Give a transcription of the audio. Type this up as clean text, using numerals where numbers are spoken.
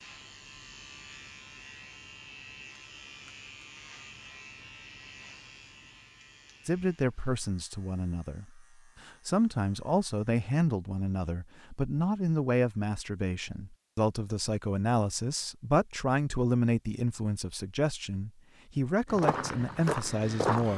exhibited their persons to one another. Sometimes also they handled one another, but not in the way of masturbation. Result of the psychoanalysis, but trying to eliminate the influence of suggestion, he recollects and emphasizes more